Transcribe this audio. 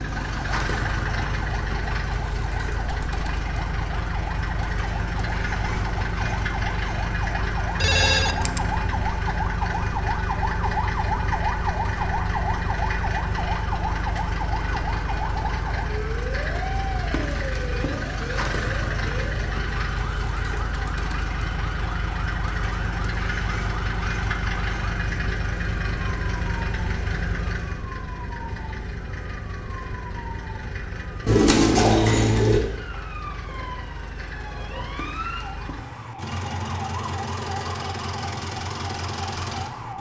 (no speech)